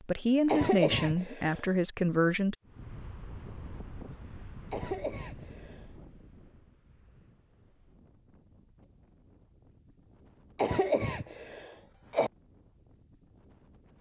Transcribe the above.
But he and his nation, after his conversion